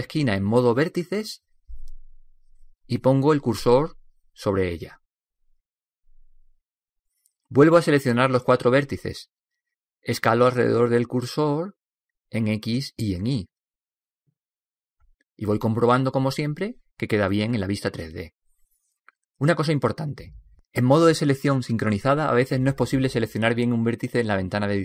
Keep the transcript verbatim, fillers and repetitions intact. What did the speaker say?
esquina en modo vértices y pongo el cursor sobre ella. Vuelvo a seleccionar los cuatro vértices. Escalo alrededor del cursor en X y en Y. Y voy comprobando, como siempre, que queda bien en la vista tres D. Una cosa importante. En modo de selección sincronizada a veces no es posible seleccionar bien un vértice en la ventana de